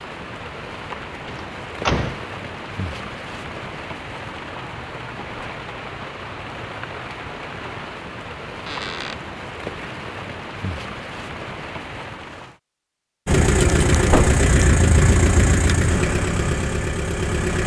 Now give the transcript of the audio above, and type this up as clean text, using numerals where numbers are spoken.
(no speech)